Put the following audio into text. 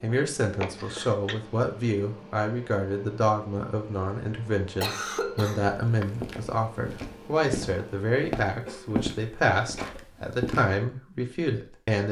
A mere sentence will show with what view I regarded the dogma of non-intervention when that amendment was offered. Why, sir, the very acts which they passed at the time refute it, and